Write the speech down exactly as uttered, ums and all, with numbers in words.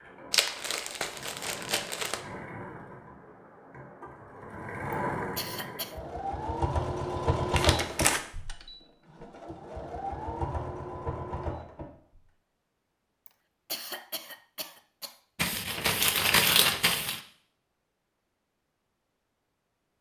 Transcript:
(no speech)